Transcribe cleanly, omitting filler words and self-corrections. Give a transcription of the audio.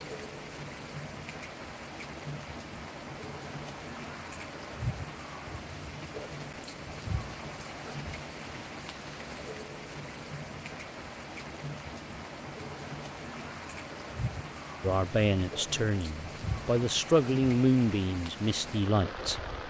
Our bayonets turning by the struggling moonbeams' misty light,